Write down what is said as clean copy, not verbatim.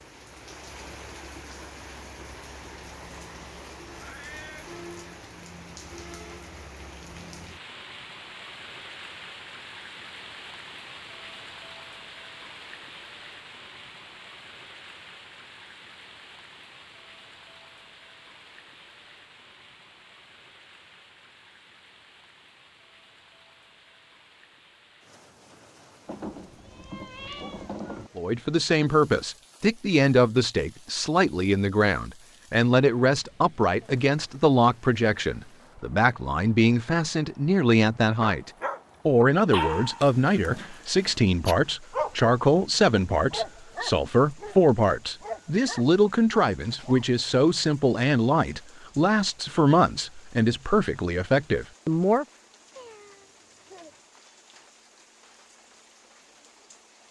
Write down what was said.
For the same purpose, stick the end of the stake slightly in the ground and let it rest upright against the lock projection, the back line being fastened nearly at that height. Or in other words, of niter, 16 parts, charcoal 7 parts, sulfur 4 parts. This little contrivance, which is so simple and light, lasts for months and is perfectly effective.